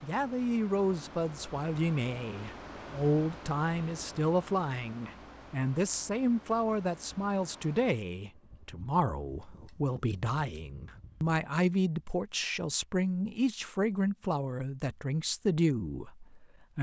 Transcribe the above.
Gather ye rosebuds while ye may, Old Time is still a flying, And this same flower that smiles to day To morrow will be dying. My ivied porch shall spring each fragrant flower that drinks the dew.